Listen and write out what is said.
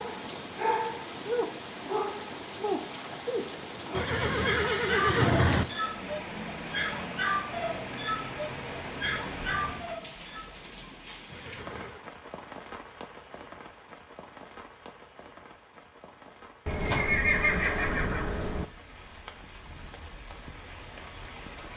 (no speech)